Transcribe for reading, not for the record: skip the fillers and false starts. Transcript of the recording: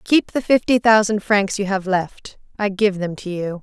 Keep the 50,000 francs you have left. I give them to you.